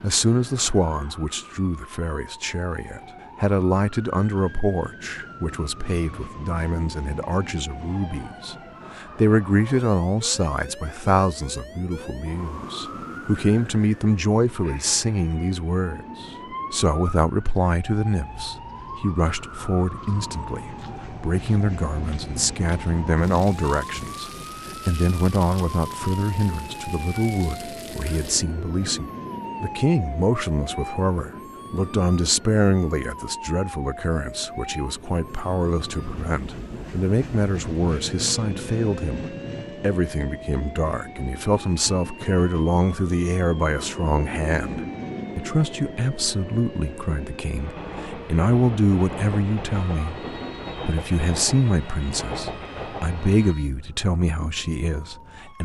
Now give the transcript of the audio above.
As soon as the swans which drew the fairy's chariot had alighted under a porch which was paved with diamonds and had arches of rubies, they were greeted on all sides by thousands of beautiful beings, who came to meet them joyfully, singing these words. So, without reply to the nymphs, he rushed forward instantly, breaking their garlands and scattering them in all directions, and then went on without further hindrance to the little wood where he had seen Bellissima. The king, motionless with horror, looked on despairingly at this dreadful occurrence, which he was quite powerless to prevent, and to make matters worse, his sight failed him. Everything became dark, and he felt himself carried along through the air by a strong hand. "I trust you absolutely," cried the king, "and I will do whatever you tell me. But if you have seen my princess, I beg of you to tell me how she is,